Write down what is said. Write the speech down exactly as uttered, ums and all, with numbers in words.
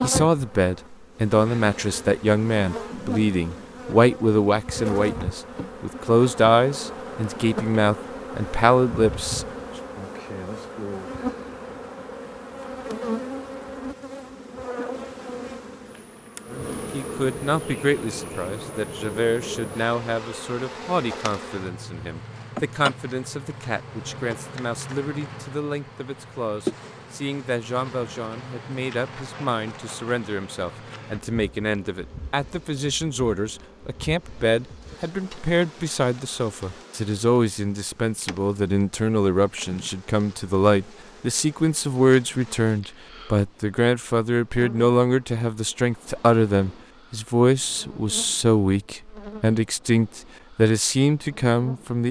He saw the bed, and on the mattress that young man, bleeding, white with a waxen whiteness, with closed eyes and gaping mouth and pallid lips. Okay, let's go. He could not be greatly surprised that Javert should now have a sort of haughty confidence in him, the confidence of the cat which grants the mouse liberty to the length of its claws, seeing that Jean Valjean had made up his mind to surrender himself and to make an end of it. At the physician's orders, a camp bed had been prepared beside the sofa. As it is always indispensable that internal eruptions should come to the light, the sequence of words returned, but the grandfather appeared no longer to have the strength to utter them. His voice was so weak and extinct that it seemed to come from the